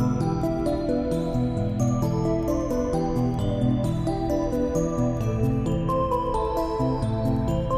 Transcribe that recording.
(no speech)